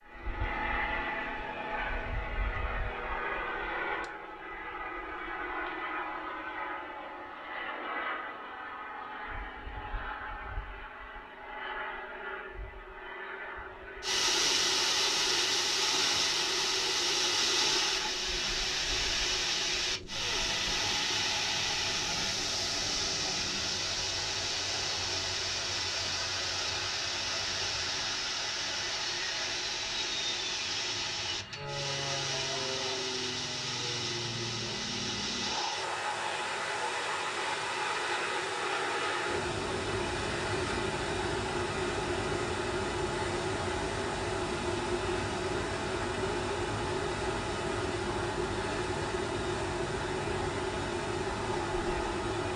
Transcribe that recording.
(no speech)